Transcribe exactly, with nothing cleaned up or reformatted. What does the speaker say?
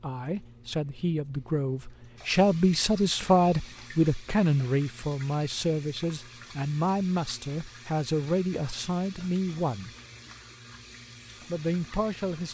"I," said he of the Grove, "shall be satisfied with a canonry for my services, and my master has already assigned me one." But the impartial